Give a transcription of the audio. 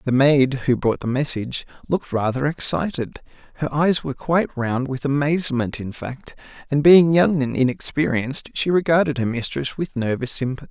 The maid who brought the message looked rather excited. Her eyes were quite round with amazement, in fact, and being young and inexperienced, she regarded her mistress with nervous sympathy.